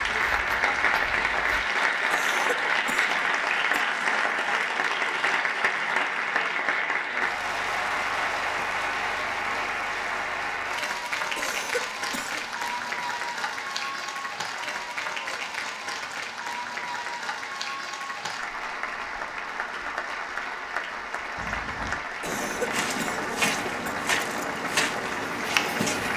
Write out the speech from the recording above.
(no speech)